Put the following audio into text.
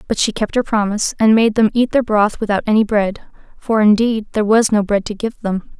But she kept her promise, and made them eat their broth without any bread, for indeed there was no bread to give them.